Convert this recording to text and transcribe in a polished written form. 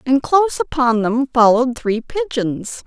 and close upon them followed 3 pigeons.